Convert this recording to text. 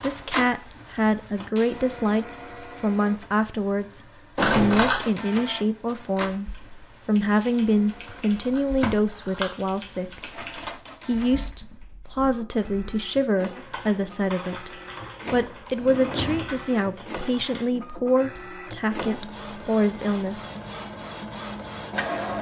This cat had a great dislike for months afterwards to milk in any shape or form, from having been continually dosed with it while sick. He used positively to shiver at the sight of it, but it was a treat to see how patiently poor Tackett bore his illness.